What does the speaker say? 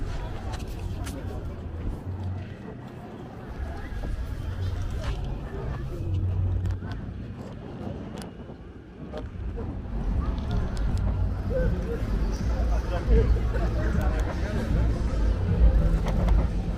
(no speech)